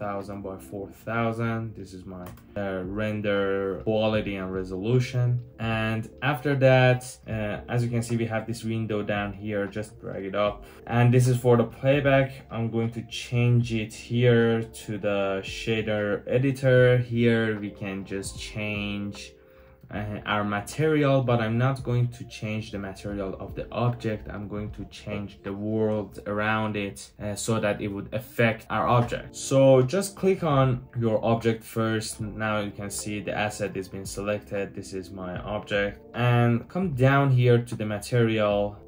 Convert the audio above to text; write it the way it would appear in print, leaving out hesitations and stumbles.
1000 by 4000. This is my render quality and resolution. And after that, as you can see, we have this window down here. Just drag it up, and this is for the playback. I'm going to change it here to the shader editor. Here we can just change our material, but I'm not going to change the material of the object. I'm going to change the world around it so that it would affect our object. So just click on your object first. Now you can see the asset is being selected. This is my object, and come down here to the material